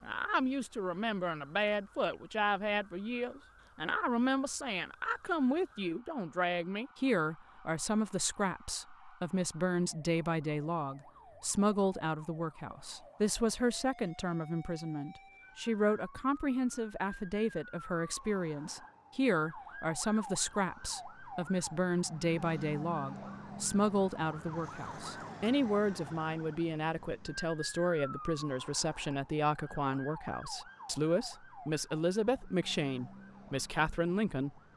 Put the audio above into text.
I'm used to remembering a bad foot, which I've had for years, and I remember saying, "I come with you, don't drag me." Here are some of the scraps of Miss Burns' day-by-day log, smuggled out of the workhouse. This was her second term of imprisonment. She wrote a comprehensive affidavit of her experience. Here are some of the scraps of Miss Burns' day-by-day log, smuggled out of the workhouse. Any words of mine would be inadequate to tell the story of the prisoner's reception at the Occoquan workhouse. Miss Lewis, Miss Elizabeth McShane, Miss Catherine Lincoln,